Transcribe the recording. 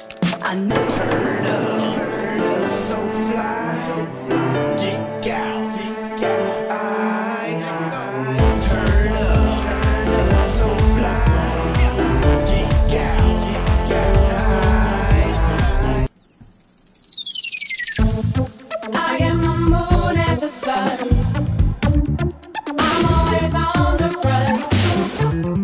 I'm turn up, so fly, geek out, I turn up, so fly, geek out, I am the moon and the sun.